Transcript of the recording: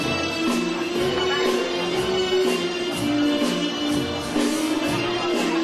(no speech)